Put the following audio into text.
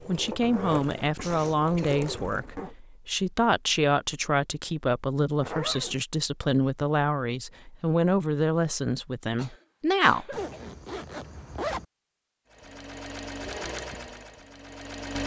When she came home after a long day's work, she thought she ought to try to keep up a little of her sister's discipline with the Lowries, and went over their lessons with them. Now!